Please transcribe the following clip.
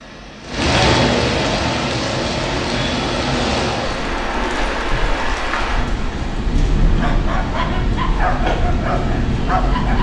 (no speech)